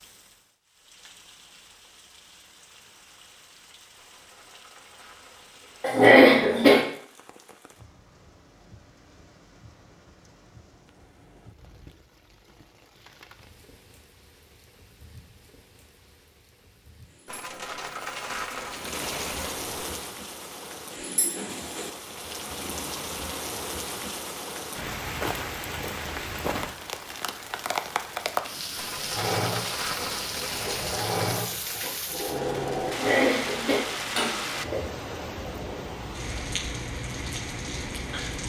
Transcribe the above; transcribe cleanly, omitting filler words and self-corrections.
(no speech)